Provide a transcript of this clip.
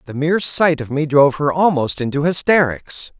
The mere sight of me drove her almost into hysterics.